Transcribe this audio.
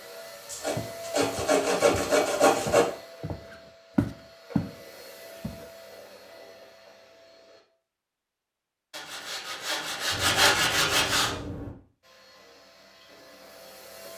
(no speech)